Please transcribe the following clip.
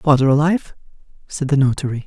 "Water alive?" said the notary.